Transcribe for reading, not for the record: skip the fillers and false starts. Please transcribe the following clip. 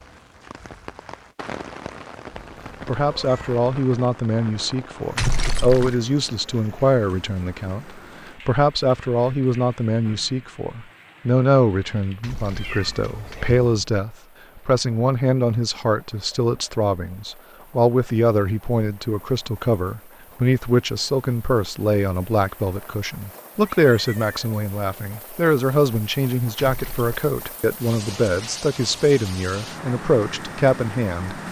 Perhaps, after all, he was not the man you seek for. Oh, it is useless to inquire, returned the Count. Perhaps, after all, he was not the man you seek for. No, no, returned Monte Cristo, pale as death, pressing one hand on his heart to still its throbbings, while with the other he pointed to a crystal cover, beneath which a silken purse lay on a black velvet cushion. Look there, said Maximilian, laughing. There is her husband changing his jacket for a coat. At one of the beds, stuck his spade in the earth, and approached, cap in hand,